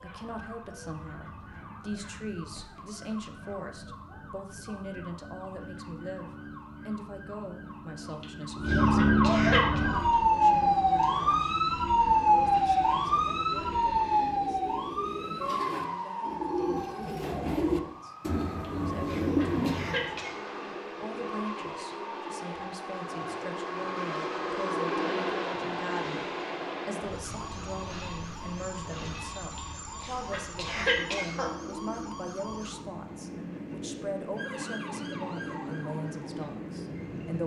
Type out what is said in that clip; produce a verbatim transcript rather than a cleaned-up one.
I cannot help it somehow. These trees, this ancient forest, both seem knitted into all that makes me live. And if I go, my selfishness will force me. Progress of the wind was marked by yellowish spots, which spread over the surface of the water and lay its stalks. And the